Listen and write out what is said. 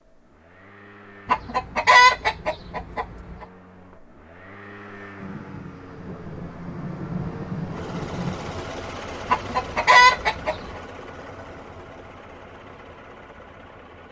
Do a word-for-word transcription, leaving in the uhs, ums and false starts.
(no speech)